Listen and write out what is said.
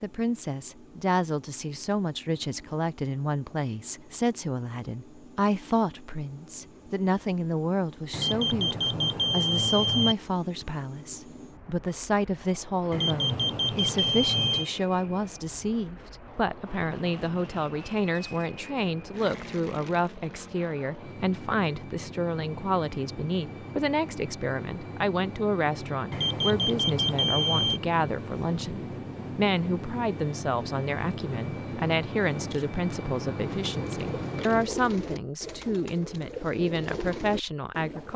The princess, dazzled to see so much riches collected in one place, said to Aladdin, "I thought, Prince, that nothing in the world was so beautiful as the Sultan my father's palace. But the sight of this hall alone is sufficient to show I was deceived." But apparently the hotel retainers weren't trained to look through a rough exterior and find the sterling qualities beneath. For the next experiment, I went to a restaurant where businessmen are wont to gather for luncheon. Men who pride themselves on their acumen and adherence to the principles of efficiency. There are some things too intimate for even a professional agriculturalist